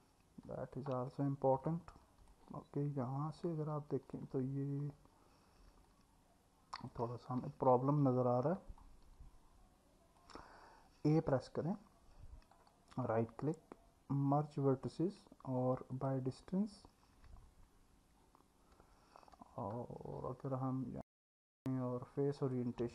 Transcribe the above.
That is also important. Okay, यहाँ से अगर आप देखें तो ये थोड़ा सा हमें प्रॉब्लम नज़र आ रहा है। ए प्रेस करें, राइट क्लिक, मर्ज वर्टिसेस और बाय डिस्टेंस, और अगर हम और फेस ओरिएंटेशन